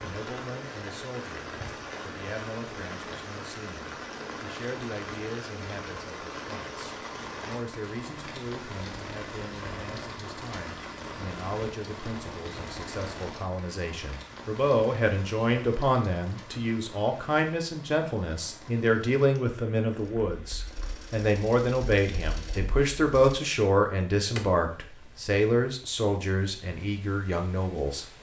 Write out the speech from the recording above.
The nobleman and the soldier, for the admiral of France was no seaman, he shared the ideas and habits of this prince; nor is there reason to believe him to have been in advance of his time in a knowledge of the principles of successful colonization. Ribaut had enjoined upon them to use all kindness and gentleness in their dealing with the men of the woods, and they more than obeyed him. They pushed their boats ashore and disembarked, sailors, soldiers, and eager young nobles.